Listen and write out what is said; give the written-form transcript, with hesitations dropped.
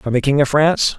From the King of France,